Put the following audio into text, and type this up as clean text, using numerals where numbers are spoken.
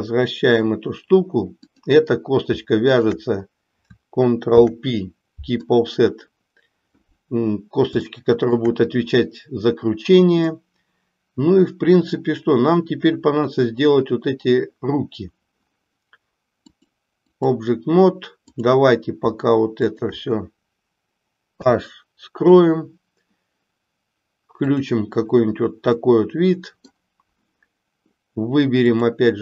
Возвращаем эту штуку. Эта косточка вяжется Ctrl-P, Keep Offset. Косточки, которые будут отвечать за кручение. Ну и в принципе что? Нам теперь понадобится сделать вот эти руки. Object Mode. Давайте пока вот это все аж скроем. Включим какой-нибудь вот такой вот вид. Выберем опять же